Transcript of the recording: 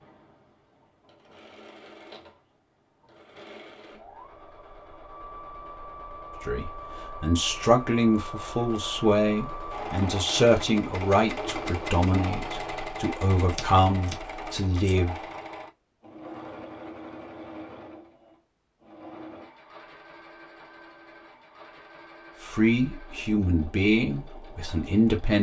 and struggling for full sway and asserting a right to predominate, to overcome, to live. Free human being with an independent